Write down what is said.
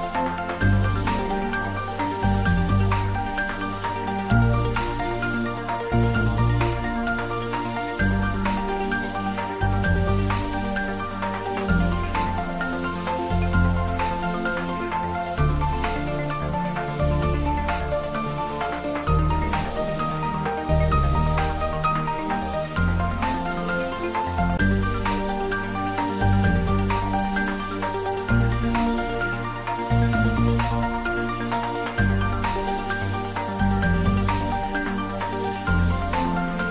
(no speech)